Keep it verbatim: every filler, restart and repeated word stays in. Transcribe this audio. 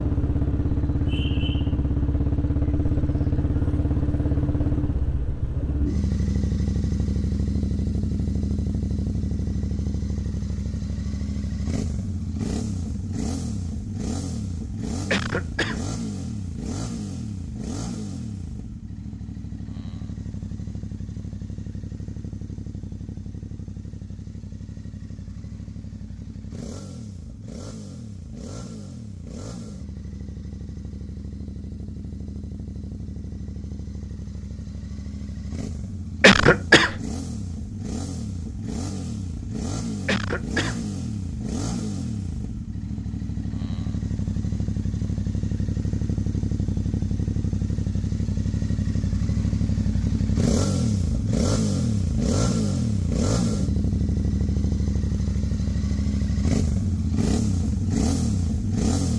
(no speech)